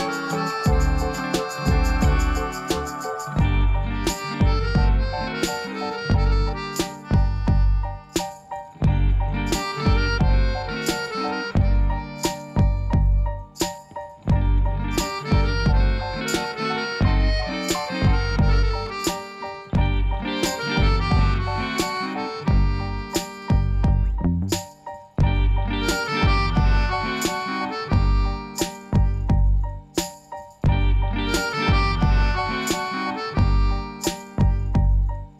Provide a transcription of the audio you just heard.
(no speech)